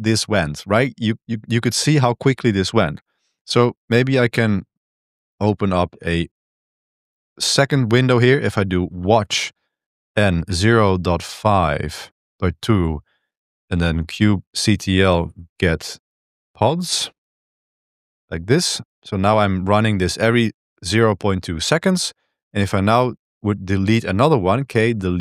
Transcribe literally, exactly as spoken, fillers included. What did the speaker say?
this went, right? You, you, you could see how quickly this went. So maybe I can open up a second window here. If I do watch and zero point five point two and then kubectl get pods like this. So now I'm running this every zero point two seconds. And if I now would delete another one, k delete